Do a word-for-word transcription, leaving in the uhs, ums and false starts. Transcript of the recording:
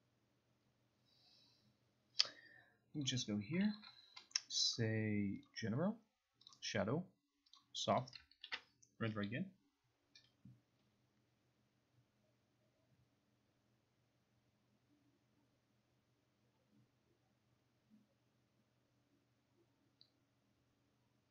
We'll just go here, say general, shadow, soft, render again.